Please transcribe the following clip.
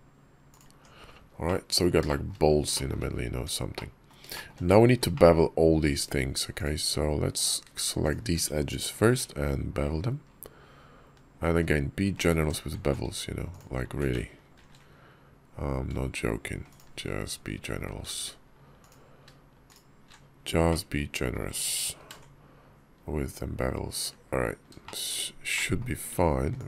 Alright, so we got like bolts in the middle, you know, something. Now we need to bevel all these things, okay? So let's select these edges first and bevel them. And again, be generous with bevels, you know, like really. I'm not joking, just be generous. Just be generous with them bevels. Alright, should be fine.